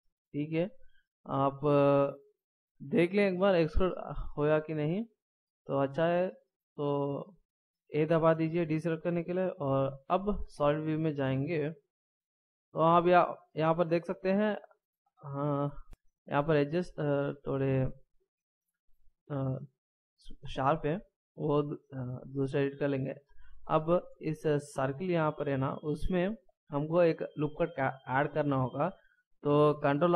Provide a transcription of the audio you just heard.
ठीक है, आप देख लें एक बार एक्सक्लूड होया कि नहीं, तो अच्छा है। तो ए दबा दीजिए डीसेलेक्ट करने के लिए, और अब सॉलिड व्यू में जाएंगे तो आप यहाँ पर देख सकते हैं, हाँ यहाँ पर एडजस्ट थोड़े शार्प है, वो दूसरा एडिट कर लेंगे। अब इस सर्किल यहाँ पर है ना, उसमें हमको एक लूप कट ऐड करना होगा, तो कंट्रोल